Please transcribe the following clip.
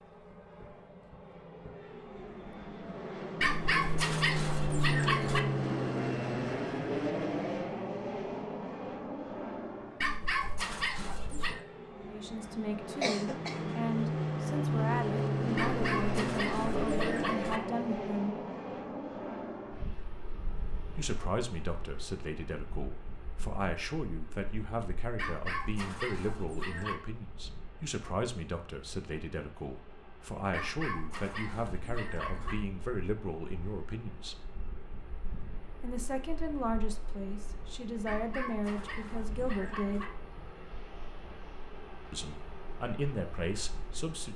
To make 2, and since we're at it, we might as well get them all over and have done with them. You surprise me, Doctor, said Lady Delacour, for I assure you that you have the character of being very liberal in your opinions. You surprise me, Doctor, said Lady Delacour, for I assure you that you have the character of being very liberal in your opinions. In the second and largest place, she desired the marriage because Gilbert did. And in their place, substitute